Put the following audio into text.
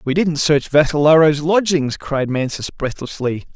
"We didn't search Vassalaro's lodgings," cried Mansus breathlessly.